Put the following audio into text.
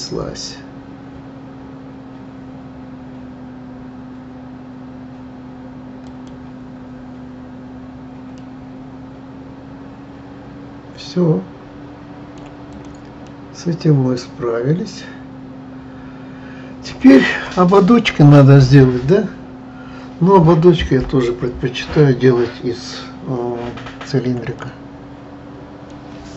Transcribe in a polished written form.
понеслась. Все. С этим мы справились. Теперь ободочки надо сделать, да? Но ободочки я тоже предпочитаю делать из цилиндрика.